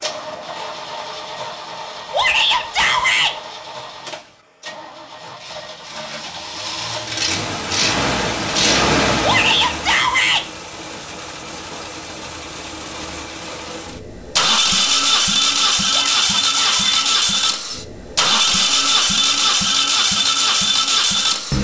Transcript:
What are you doing? What are you doing?